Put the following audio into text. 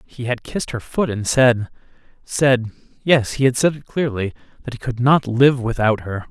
He had kissed her foot and said, yes, he had said it clearly, that he could not live without her.